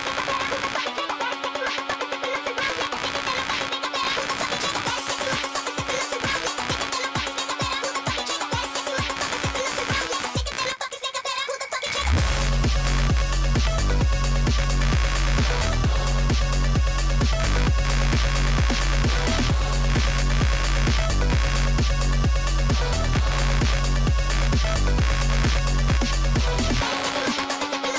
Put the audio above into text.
(no speech)